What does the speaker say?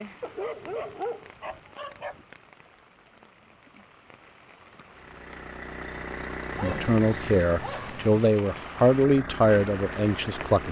Maternal care, till they were heartily tired of her anxious clucking.